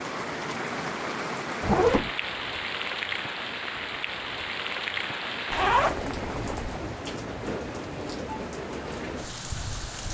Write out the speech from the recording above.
(no speech)